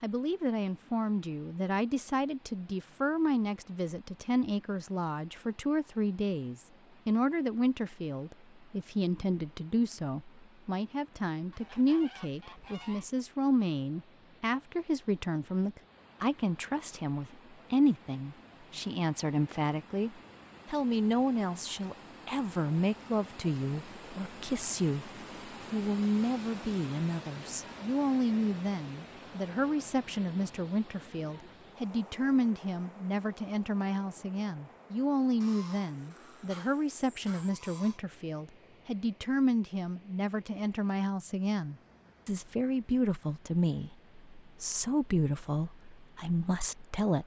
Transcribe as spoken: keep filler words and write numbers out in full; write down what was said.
I believe that I informed you that I decided to defer my next visit to Ten Acres Lodge for two or three days, in order that Winterfield, if he intended to do so, might have time to communicate with Missus Romayne after his return from the. "I can trust him with anything," she answered emphatically. "Tell me no one else shall ever make love to you or kiss you. You will never be another's." You only knew then that her reception of Mister Winterfield had determined him never to enter my house again. You only knew then that her reception of Mister Winterfield had determined him never to enter my house again. "This is very beautiful to me, so beautiful I must tell it."